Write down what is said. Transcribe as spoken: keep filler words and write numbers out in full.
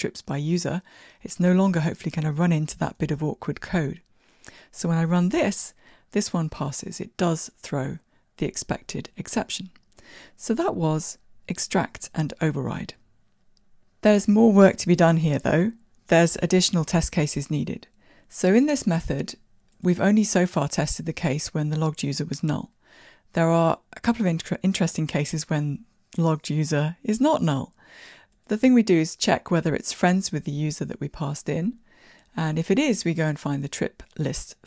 trips by user, it's no longer hopefully going to run into that bit of awkward code. So when I run this, this one passes. It does throw the expected exception. So that was extract and override. There's more work to be done here though. There's additional test cases needed. So in this method, we've only so far tested the case when the logged user was null. There are a couple of inter- interesting cases when the logged user is not null. The thing we do is check whether it's friends with the user that we passed in. And if it is, we go and find the trip list